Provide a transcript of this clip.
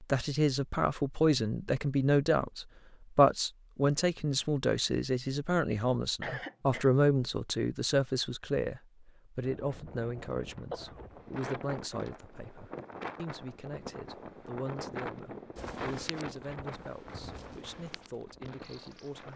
That it is a powerful poison there can be no doubt, but when taken in small doses it is apparently harmless enough. After a moment or two the surface was clear, but it offered no encouragement. It was the blank side of the paper. It seemed to be connected, the one to the other, with a series of endless belts, which Smith thought indicated automatic